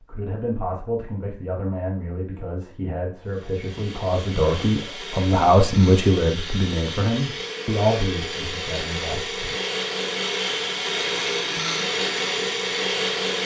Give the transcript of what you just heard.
Could it have been possible to convict the other man merely because he had surreptitiously caused the door key from the house in which he lived to be made for him? We all believe this is dead and gone.